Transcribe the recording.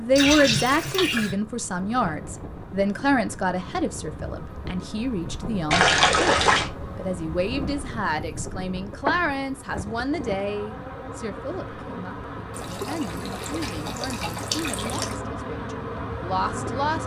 They were exactly even for some yards. Then Clarence got ahead of Sir Philip, and he reached the elm first. But as he waved his hat, exclaiming, "Clarence has won the day," Sir Philip came up with his companion, pleading for an answer he had lost his wager. Lost,